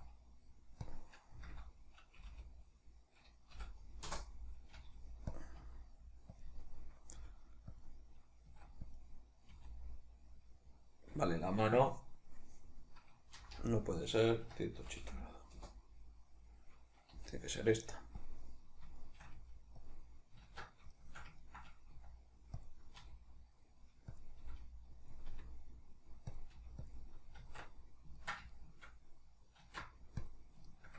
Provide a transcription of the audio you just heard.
Vale, la mano no puede ser 180 grados. Tiene que ser esta.